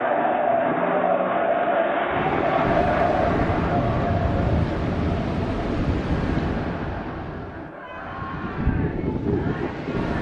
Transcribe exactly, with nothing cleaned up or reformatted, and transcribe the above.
(no speech)